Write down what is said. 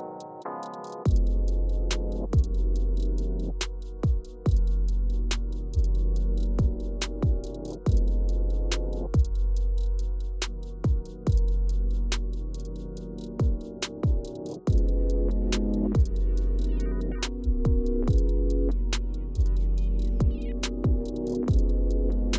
(no speech)